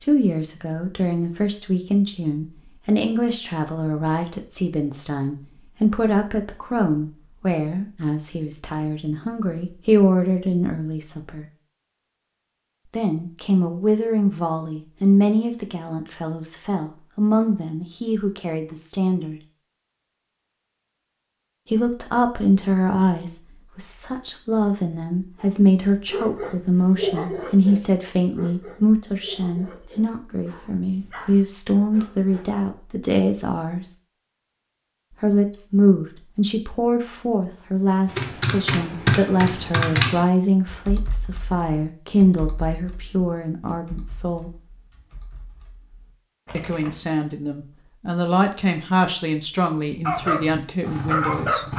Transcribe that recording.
2 years ago, during the first week in June, an English traveller arrived at Siebenstein and put up at the Krone, where, as he was tired and hungry, he ordered an early supper. Then came a withering volley, and many of the gallant fellows fell, among them he who carried the standard. He looked up into her eyes with such love in them as made her choke with emotion, and he said faintly, "Mutterchen, do not grieve for me. We have stormed the redoubt. The day is ours." Her lips moved, and she poured forth her last petitions that left her as rising flakes of fire kindled by her pure and ardent soul. Echoing sound in them, and the light came harshly and strongly in through the uncurtained windows.